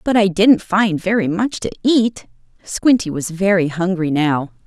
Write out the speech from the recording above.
but I didn't find very much to eat." Squinty was very hungry now.